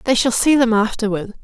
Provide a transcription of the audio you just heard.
They shall see them afterward.